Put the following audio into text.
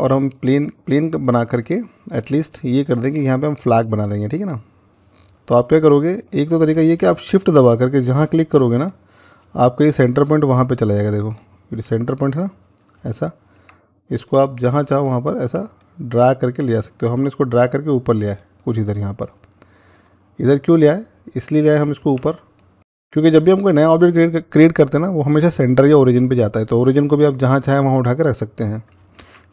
और हम प्लेन बना करके एटलीस्ट ये कर देंगे, यहाँ पे हम फ्लैग बना देंगे, ठीक है ना। तो आप क्या करोगे, एक तो तरीका ये कि आप शिफ्ट दबा करके जहाँ क्लिक करोगे ना आपका ये सेंटर पॉइंट वहाँ पे चला जाएगा। देखो ये सेंटर पॉइंट है ना, ऐसा इसको आप जहाँ चाहो वहाँ पर ऐसा ड्रैग करके ले आ सकते हो। हमने इसको ड्रैग करके ऊपर लिया है कुछ इधर, यहाँ पर इधर क्यों लिया है, इसलिए लिया है हम इसको ऊपर, क्योंकि जब भी हम कोई नया ऑब्जेक्ट क्रिएट करते हैं ना वो हमेशा सेंटर या ओरिजिन पे जाता है। तो ओरिजिन को भी आप जहाँ चाहे वहाँ उठा के रख सकते हैं।